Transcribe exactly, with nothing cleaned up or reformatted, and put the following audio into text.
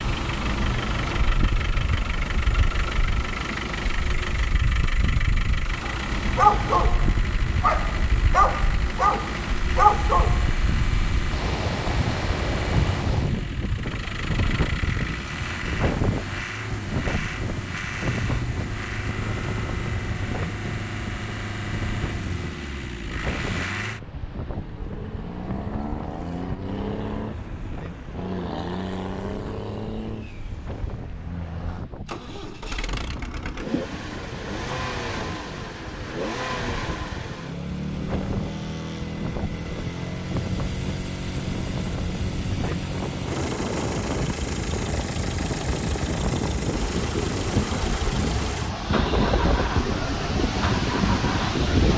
(no speech)